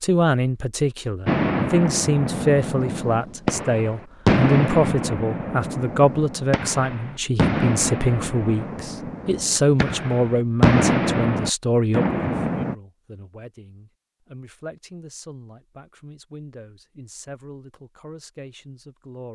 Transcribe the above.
To Anne in particular, things seemed fearfully flat, stale, and unprofitable after the goblet of excitement she had been sipping for weeks. It's so much more romantic to end the story up with a funeral than a wedding. And reflecting the sunlight back from its windows in several little coruscations of glory,